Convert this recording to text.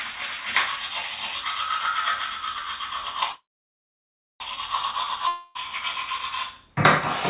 (no speech)